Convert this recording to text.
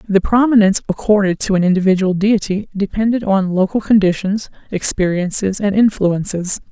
The prominence accorded to an individual deity depended on local conditions, experiences, and influences.